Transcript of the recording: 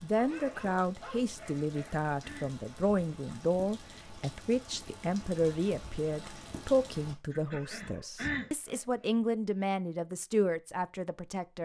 Then the crowd hastily retired from the drawing-room door, at which the emperor reappeared, talking to the hostess. This is what England demanded of the Stuarts after the Protector.